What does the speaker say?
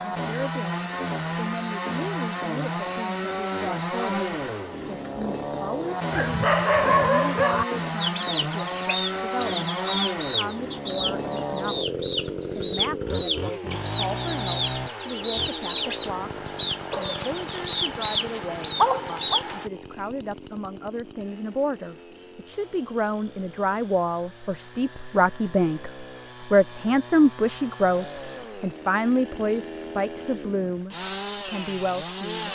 Verdi answered it. So when we really look at things that we draw closer, it's always pretty, but then we value time to assess development on the score is novelty. In math literature, use Paul Brownell, The Wolf Attacked a Flock, and the villagers would drive it away as it is crowded up among other things in a border. It should be grown in a dry wall or steep rocky bank, where its handsome bushy growth and finely poised spikes of bloom can be well seen.